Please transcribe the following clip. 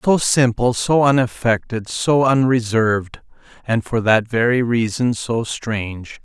So simple, so unaffected, so unreserved, and for that very reason so strange.